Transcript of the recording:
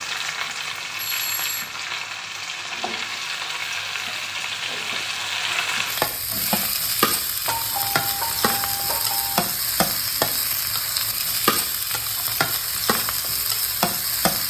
(no speech)